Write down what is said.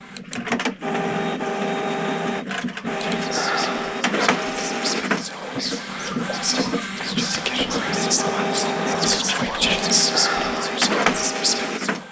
(no speech)